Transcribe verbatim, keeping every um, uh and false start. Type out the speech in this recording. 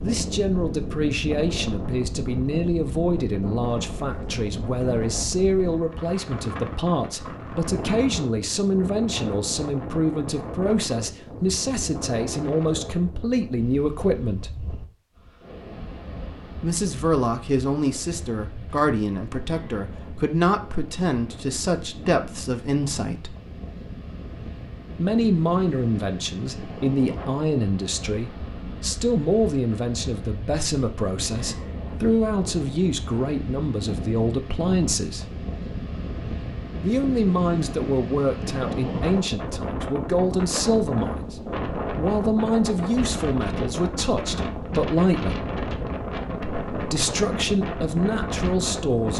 This general depreciation appears to be nearly avoided in large factories where there is serial replacement of the parts, but occasionally some invention or some improvement of process necessitates an almost completely new equipment. Missus Verloc, his only sister, guardian, and protector, could not pretend to such depths of insight. Many minor inventions in the iron industry, still more the invention of the Bessemer process, threw out of use great numbers of the old appliances. The only mines that were worked out in ancient times were gold and silver mines, while the mines of useful metals were touched but lightly. Destruction of natural stores